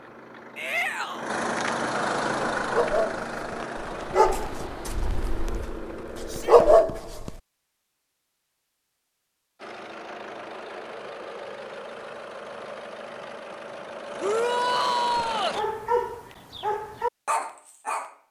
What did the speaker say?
(no speech)